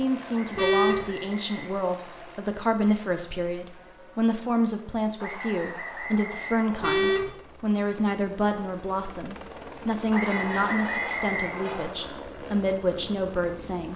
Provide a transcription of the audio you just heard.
Plains seem to belong to the ancient world of the Carboniferous period, when the forms of plants were few, and of the fern kind, when there was neither bud nor blossom, nothing but a monotonous extent of leafage, amid which no bird sang.